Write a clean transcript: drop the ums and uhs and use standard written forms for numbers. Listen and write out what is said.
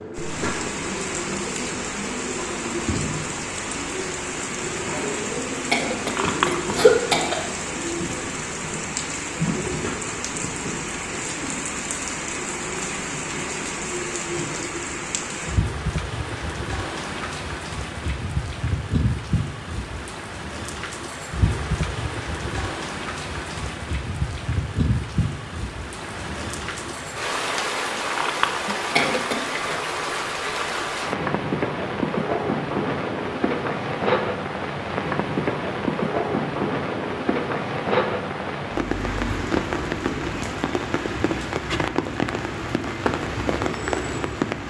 (no speech)